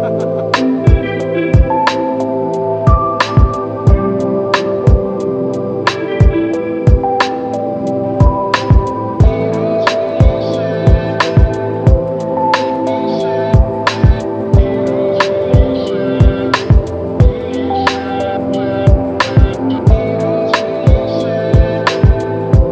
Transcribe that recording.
(no speech)